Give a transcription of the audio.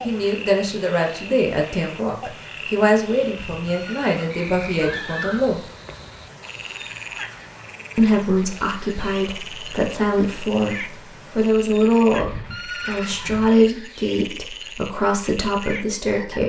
He knew that I should arrive today at 10 o'clock. He was waiting for me at night at the Barrière de Fontainebleau. I had once occupied that silent floor, where there was a little balustrade gate across the top of the staircase.